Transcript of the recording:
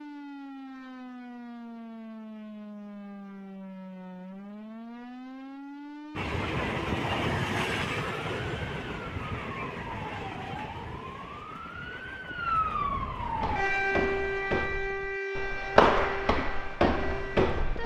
(no speech)